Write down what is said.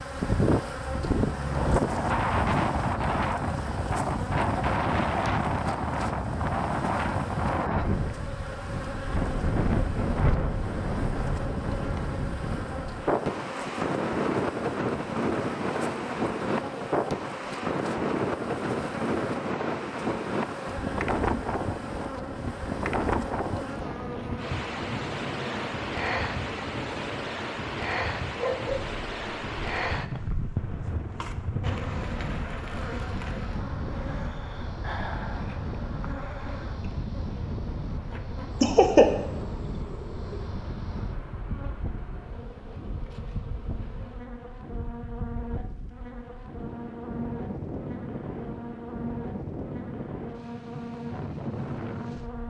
(no speech)